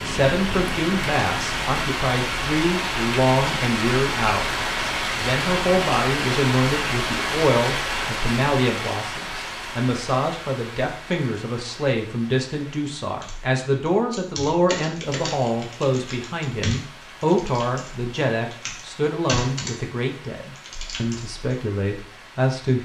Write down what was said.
7 perfumed baths occupied 3 long and weary hours. Then her whole body was anointed with the oil of pimalia blossoms and massaged by the deft fingers of a slave from distant Dusar. As the doors at the lower end of the hall closed behind him, Otar the Jeddak stood alone with the great dead. And to speculate as to